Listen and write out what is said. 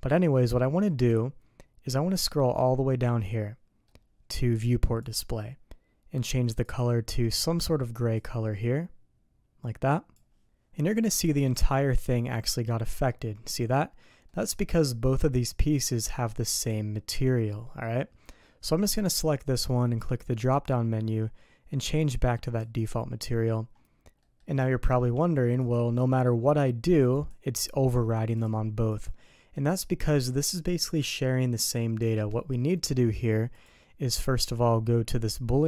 But anyways, what I want to do is I want to scroll all the way down here to viewport display and change the color to some sort of gray color here, like that. And you're going to see the entire thing actually got affected. See that? That's because both of these pieces have the same material, alright? So I'm just going to select this one and click the drop-down menu and change back to that default material. And now you're probably wondering, well, no matter what I do, it's overriding them on both. And that's because this is basically sharing the same data. What we need to do here is, first of all, go to this Boolean